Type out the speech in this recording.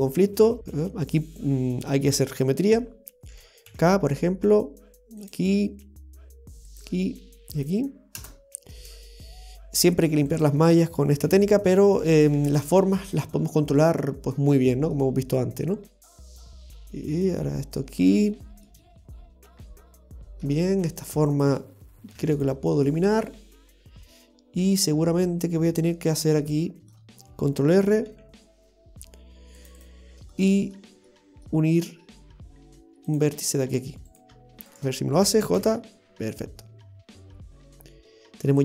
conflicto. Aquí hay que hacer geometría. Acá, por ejemplo, aquí y aquí. Siempre hay que limpiar las mallas con esta técnica, pero las formas las podemos controlar pues muy bien, ¿no? Como hemos visto antes, ¿no? Y ahora esto aquí. Bien, esta forma creo que la puedo eliminar. Y seguramente que voy a tener que hacer aquí Control R y unir un vértice de aquí a aquí. A ver si me lo hace, J. Perfecto. Tenemos